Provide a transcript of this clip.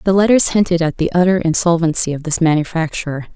The letters hinted at the utter insolvency of this manufacturer.